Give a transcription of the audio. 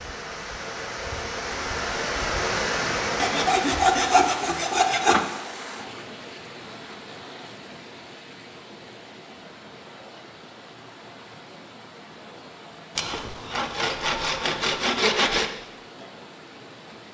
(no speech)